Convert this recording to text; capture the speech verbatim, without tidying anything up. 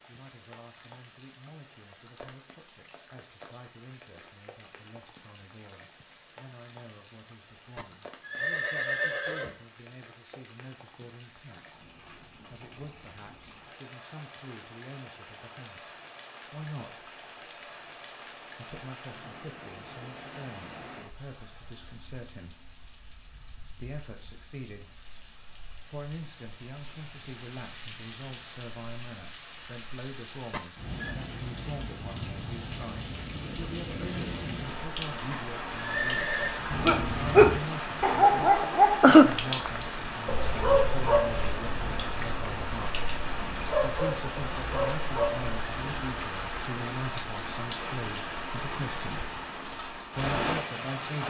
You might as well ask an absolute molecule for the chemical structure as to try to insert me about the lost Carnivora. Then I know of what is required. And then again it is good to have been able to see the notice board intact, as it was perhaps giving some clue to the ownership of the house. Why not? I took my question quickly and somewhat sternly, on purpose to disconcert him. The effort succeeded. For an instant he unconsciously relapsed into his old servile manner, bent low before me, and as he reformed upon me he replied, "You'll be able to do it. You can take our dubious and ingredient recipe and apply it to the market, can't you?" And half absent-mindedly poring over the record of Hellfire Department, he seemed to think that my little adherence of all detail to relight upon seemed closed, and to question me. "Well, I thought that by so